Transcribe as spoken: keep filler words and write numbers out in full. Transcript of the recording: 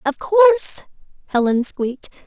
Of course, Helen squeaked.